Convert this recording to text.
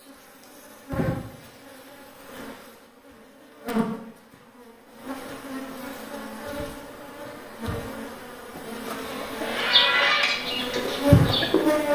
(no speech)